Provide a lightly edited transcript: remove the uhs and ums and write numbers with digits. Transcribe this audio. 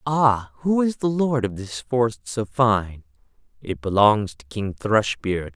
Ah, who is the lord of this forest so fine? It belongs to King Thrushbeard,